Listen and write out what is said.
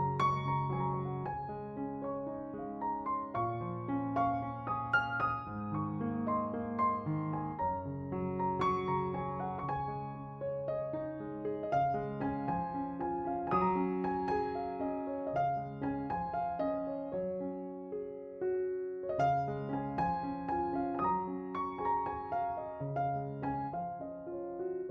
(no speech)